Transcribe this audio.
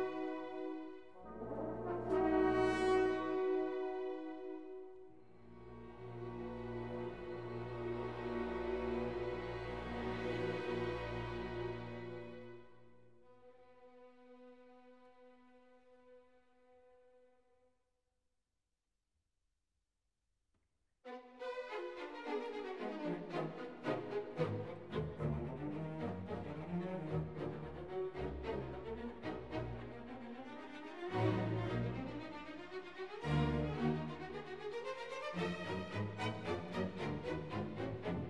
(no speech)